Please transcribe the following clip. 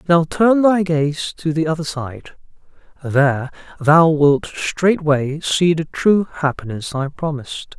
Now turn thy gaze to the other side. There thou wilt straightway see the true happiness I promised.